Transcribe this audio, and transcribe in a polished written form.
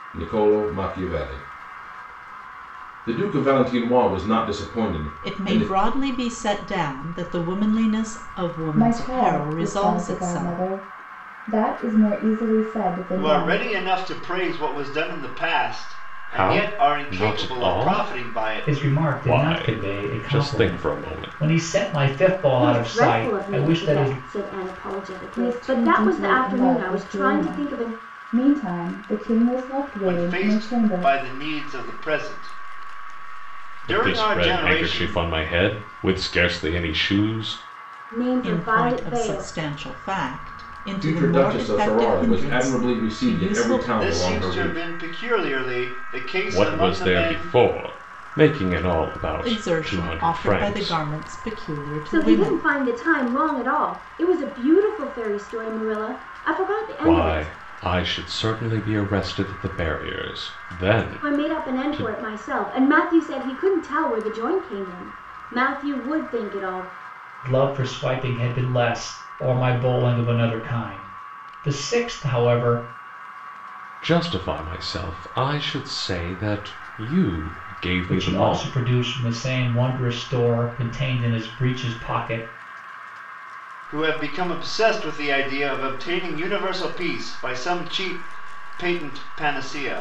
Niccolo Machiavelli. The Duke of Valentinois was not disappointed. It may broadly be set down that the womanliness of woman's apparel resolves itself. That is more easily said than done. You are ready enough to praise what was done in the past, and yet are incapable of profiting by it. His remark did not convey a compliment. Just think for a moment. When he sent my fifth ball out of sight, I wish that he... said Anne apologetically. But that was the afternoon. I was trying to think of it. Meantime, the king was left waiting in the chamber. By the needs of the present. With this red handkerchief on my head, with scarcely any shoes. In point of substantial fact, into the more effective was admirably received in every town along her route. This seems to have been peculiarly the case what was there before, making it all about exertion 200 offered francs. By the garments peculiar to women. So he didn't find the time wrong at all. It was a beautiful fairy story, Marilla. I forgot the end of it. I should certainly be arrested at the barriers. Then... I made up an end for it myself, and Matthew said he couldn't tell where the joint came in. Matthew would think it all. Love for swiping had been less, or my bowling of another kind. The sixth, however... Justify myself, I should say that you gave me the ball. Which he also produced from the same wondrous store contained in his breeches pocket. Who have become obsessed with the idea of obtaining universal peace by some cheap patent panacea.